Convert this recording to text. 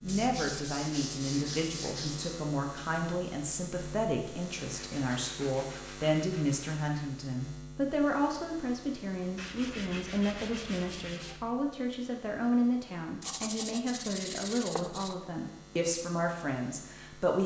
Never did I meet an individual who took a more kindly and sympathetic interest in our school than did Mr. Huntington. But there were also Presbyterians, Lutherans, and Methodist ministers, all with churches of their own in the town, and he may have flirted a little with all of them. Gifts from our friends, but we